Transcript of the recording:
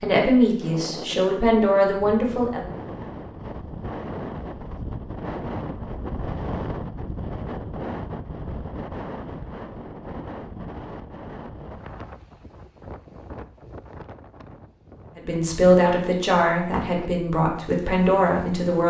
and Epimetheus showed Pandora the wonderful had been spilled out of the jar that had been brought with Pandora into the world